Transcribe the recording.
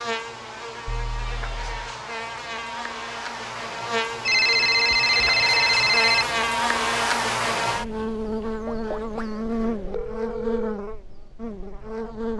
(no speech)